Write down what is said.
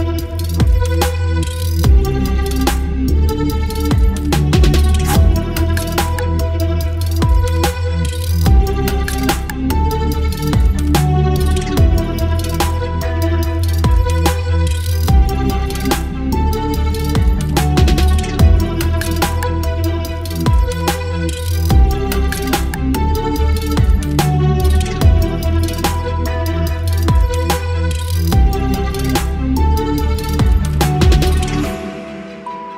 (no speech)